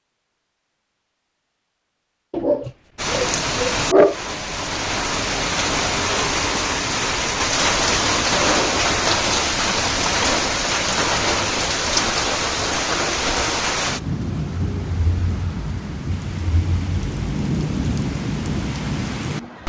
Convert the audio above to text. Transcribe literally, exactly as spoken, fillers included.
(no speech)